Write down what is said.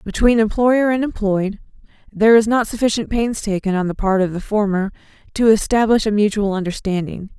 Between employer and employed, there is not sufficient pains taken on the part of the former to establish a mutual understanding.